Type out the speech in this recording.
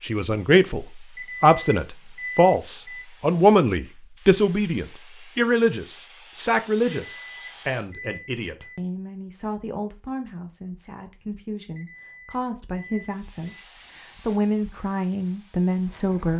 She was ungrateful, obstinate, false, unwomanly, disobedient, irreligious, sacrilegious, and an idiot. And he saw the old farmhouse in sad confusion caused by his absence, the women crying, the men sober,